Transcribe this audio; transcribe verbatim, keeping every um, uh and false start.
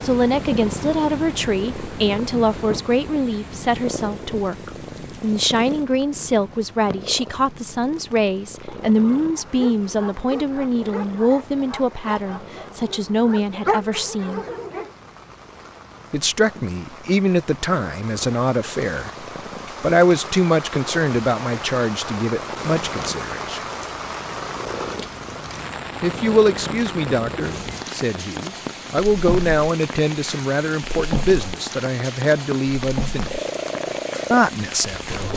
So Lineik again slid out of her tree, and, to Laufer's great relief, set herself to work. When the shining green silk was ready she caught the sun's rays and the moon's beams on the point of her needle and wove them into a pattern such as no man had ever seen. It struck me, even at the time, as an odd affair, but I was too much concerned about my charge to give it much consideration. "If you will excuse me, Doctor," said he, "I will go now and attend to some rather important business that I have had to leave unfinished." "Not, Miss Ethel,"